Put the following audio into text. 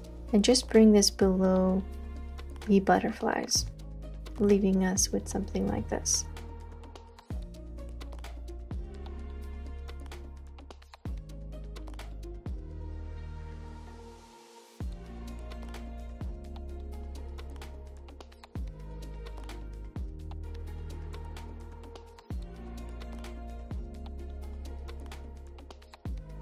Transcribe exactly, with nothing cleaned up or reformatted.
and just bring this below the butterflies, leaving us with something like this.